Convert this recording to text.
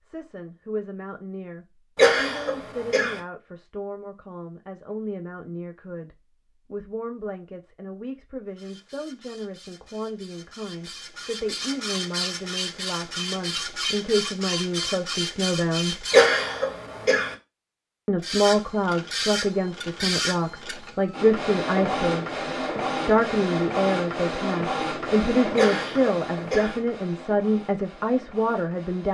Sisson, who is a mountaineer, easily fitted me out for storm or calm as only a mountaineer could. With warm blankets and a week's provisions so generous in quantity and kind that they easily might have been made to last a month in case of my being closely snowbound. Of small clouds struck against the summit rocks like drifting icebergs, darkening the air as they passed, and producing a chill as definite and sudden as if ice water had been